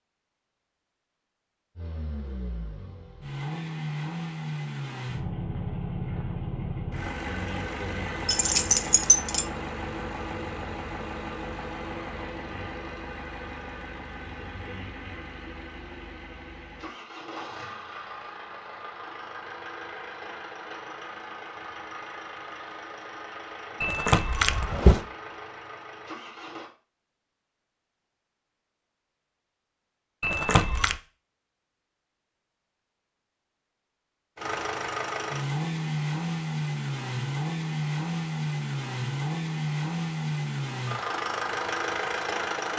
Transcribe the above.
(no speech)